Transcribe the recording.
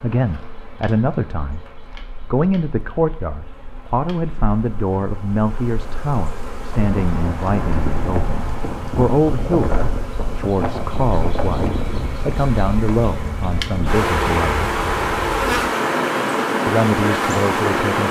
Again, at another time, going into the courtyard, Otto had found the door of Melchior's tower standing invitingly open, for old Hilda, Schwartz Carl's wife, had come down below on some business errand. Remedies to those who had taken